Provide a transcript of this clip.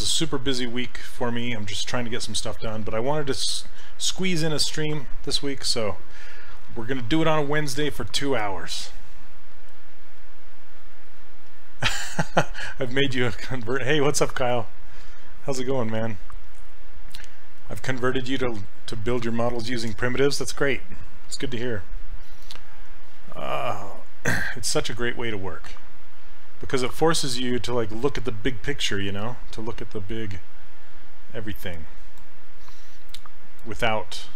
It's a super busy week for me. I'm just trying to get some stuff done, but I wanted to squeeze in a stream this week, so we're gonna do it on a Wednesday for 2 hours. I've made you a convert. Hey, what's up, Kyle? How's it going, man? I've converted you to build your models using primitives. That's great. It's good to hear. It's such a great way to work because it forces you to like look at the big picture, you know, to look at the big everything without